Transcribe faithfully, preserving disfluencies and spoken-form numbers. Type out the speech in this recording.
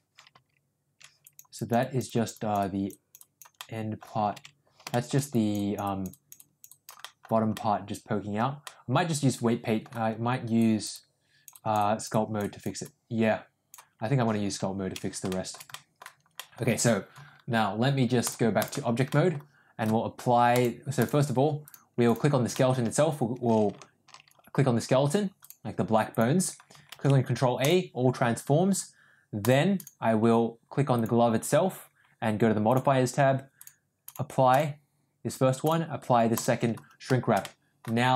So that is just uh, the end part. That's just the um, bottom part just poking out. I might just use weight paint. I might use uh, sculpt mode to fix it. Yeah, I think I want to use sculpt mode to fix the rest. Okay, so now let me just go back to object mode and we'll apply. So first of all, we'll click on the skeleton itself. We'll, we'll click on the skeleton, like the black bones. Click on Control A, all transforms. Then I will click on the glove itself and go to the modifiers tab, apply this first one, apply the second shrink wrap. Now